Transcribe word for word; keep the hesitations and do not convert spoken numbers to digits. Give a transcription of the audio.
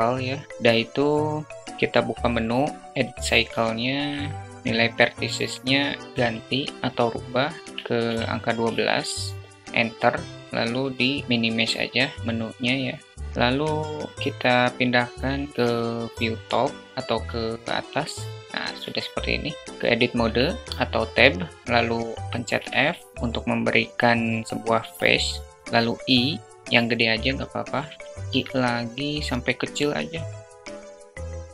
ya. Udah itu kita buka menu edit cycle-nya, nilai verticesnya ganti atau rubah ke angka dua belas, enter, lalu di minimize aja menunya ya. Lalu kita pindahkan ke view top atau ke atas. Nah, sudah seperti ini. Ke edit mode atau tab, lalu pencet F untuk memberikan sebuah face, lalu I yang gede aja nggak apa-apa, I lagi sampai kecil aja.